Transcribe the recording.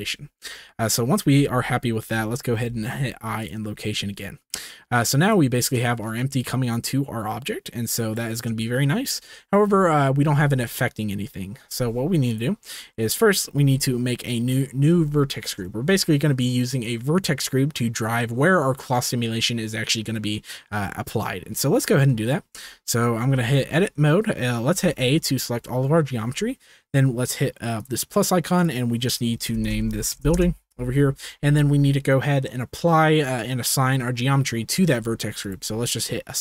location. So once we are happy with that, let's go ahead and hit I in location again. So now we basically have our empty coming onto our object, and so that is going to be very nice. However, we don't have it affecting anything. So what we need to do is first we need to make a new vertex group. We're basically going to be using a vertex group to drive where our cloth simulation is actually going to be applied. And so let's go ahead and do that. So I'm going to hit edit mode. Let's hit A to select all of our geometry. Then let's hit this plus icon, and we just need to name this building over here, and then we need to go ahead and apply and assign our geometry to that vertex group. So let's just hit